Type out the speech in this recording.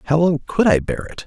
How long could I bear it?